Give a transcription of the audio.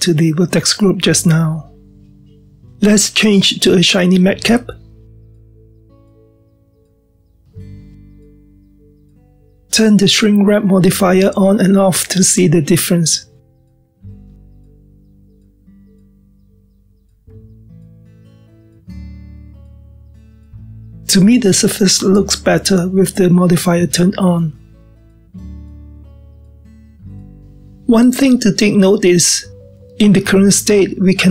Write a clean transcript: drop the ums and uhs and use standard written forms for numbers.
to the vertex group just now. Let's change to a shiny madcap. Turn the shrink wrap modifier on and off to see the difference. To me, the surface looks better with the modifier turned on. One thing to take note is, in the current state, we can